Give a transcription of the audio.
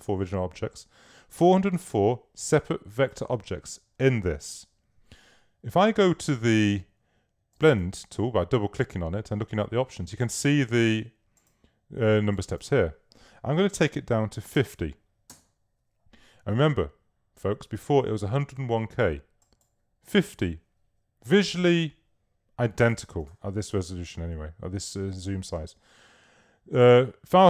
4 original objects, 404 separate vector objects in this. If I go to the blend tool by double clicking on it and looking at the options, you can see the number steps here. I'm going to take it down to 50. And remember, folks, before it was 101K. 50, visually identical at this resolution anyway, at this zoom size. If I